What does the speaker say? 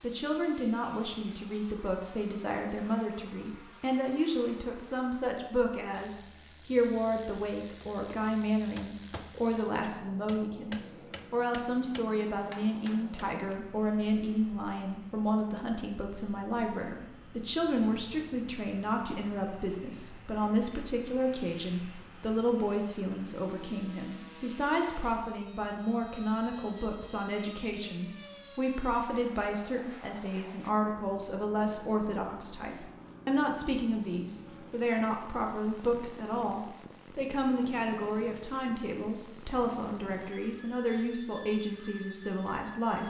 The children did not wish me to read the books they desired their mother to read, and I usually took some such book as Here Ward the Wake, or Guy Mannering, or The Last of the Mohicans, or else some story about a man-eating tiger or a man-eating lion from one of the hunting books in my library. The children were strictly trained not to interrupt business, but on this particular occasion the little boy's feelings overcame him. Besides profiting by the more canonical books on education, we profited by certain essays and articles of a less orthodox type. I'm not speaking of these, for they are not properly books at all. They come in the category of timetables, telephone directories, and other useful agencies of civilized life.